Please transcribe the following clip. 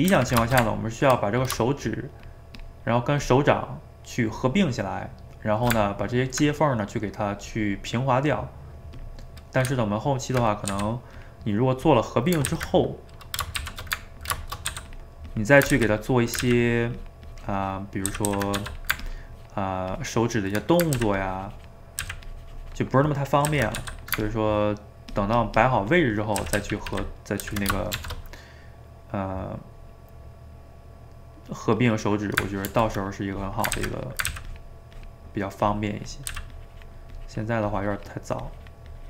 理想情况下呢，我们需要把这个手指，然后跟手掌去合并起来，然后呢，把这些接缝呢去给它去平滑掉。但是呢，我们后期的话，可能你如果做了合并之后，你再去给它做一些比如说手指的一些动作呀，就不是那么太方便了。所以说，等到摆好位置之后，再去那个合并手指，我觉得到时候是一个很好的一个比较方便一些。现在的话有点太早。